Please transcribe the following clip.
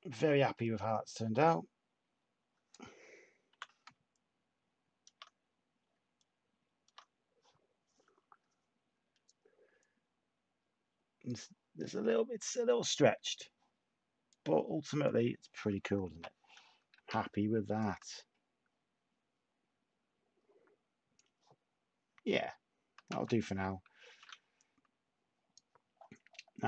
very happy with how it's turned out. It's a little stretched, but ultimately it's pretty cool, isn't it? Happy with that. Yeah, that'll do for now.